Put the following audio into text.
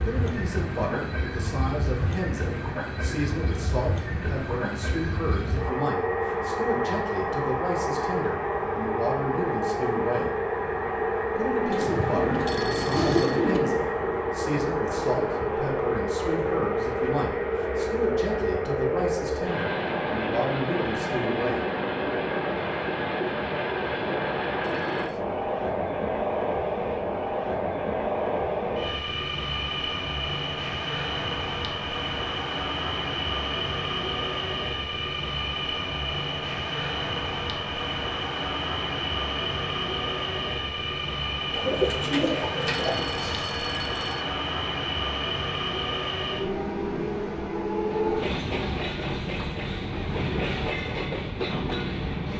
Put in a piece of butter the size of a hen's egg. Season it with salt, pepper, and sweet herbs if you like. Stir it gently till the rice is tender and the water nearly stewed away. Put in a piece of butter the size of a hen's egg. Season it with salt, pepper, and sweet herbs if you like. Stir it gently till the rice is tender and the water nearly stewed away.